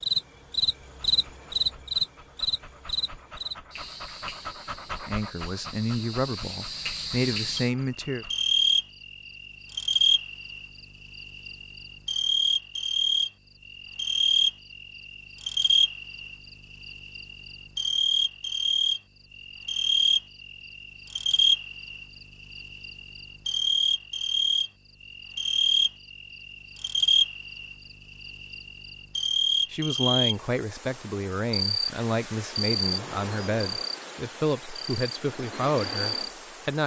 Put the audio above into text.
Anchor was an India rubber ball made of the same material. She was lying quite respectably arrayed, unlike Miss Maiden, on her bed. If Philip, who had swiftly followed her, had not